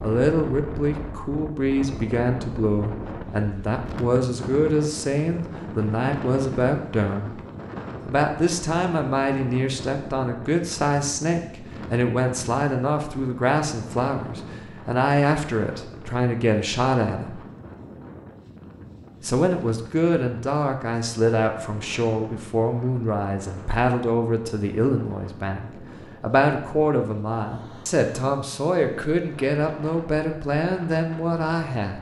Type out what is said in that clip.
A little ripply, cool breeze began to blow, and that was as good as saying the night was about done. About this time I mighty near stepped on a good-sized snake, and it went sliding off through the grass and flowers, and I after it, trying to get a shot at it. So when it was good and dark, I slid out from shore before moonrise and paddled over to the Illinois bank, about 1/4 of a mile. Said Tom Sawyer couldn't get up no better plan than what I had.